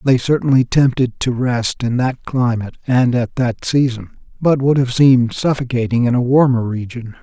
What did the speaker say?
They certainly tempted to rest in that climate and at that season, but would have seemed suffocating in a warmer region.